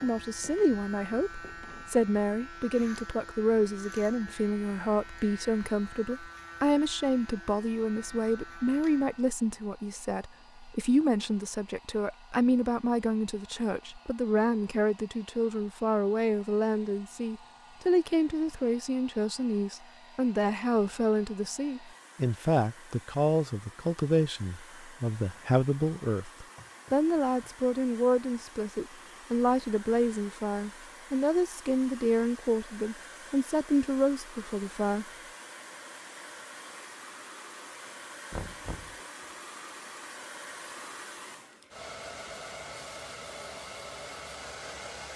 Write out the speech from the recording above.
Not a silly one, I hope, said Mary, beginning to pluck the roses again and feeling her heart beat uncomfortably. I am ashamed to bother you in this way, but Mary might listen to what you said. If you mentioned the subject to her, I mean about my going into the church. But the ram carried the two children far away over land and sea, till he came to the Thracian Chersonese, and there Hal fell into the sea. In fact, the cause of the cultivation of the habitable earth. Then the lads brought in wood and split it, and lighted a blazing fire, and others skinned the deer and quartered them, and set them to roast before the fire.